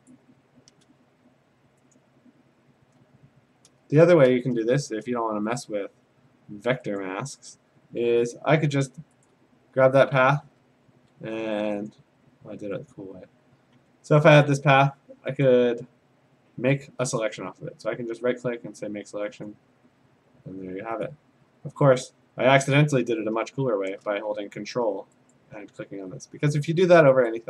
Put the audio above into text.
The other way you can do this, if you don't want to mess with vector masks, is I could just grab that path and I did it the cool way. So if I had this path, I could make a selection off of it. So I can just right click and say make selection, and there you have it. Of course, I accidentally did it a much cooler way by holding Control and clicking on this, because if you do that over anything